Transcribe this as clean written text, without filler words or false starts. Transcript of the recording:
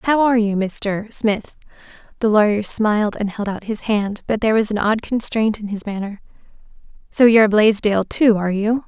"How are you, Mr. Smith?" The lawyer smiled and held out his hand, but there was an odd constraint in his manner. "So you're a Blaisdell too, are you?"